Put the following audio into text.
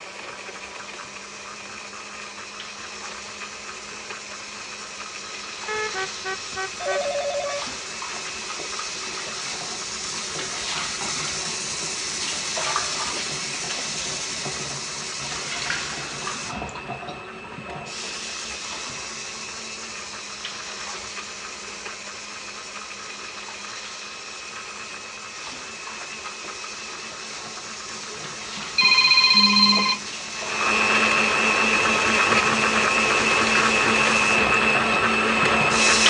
(no speech)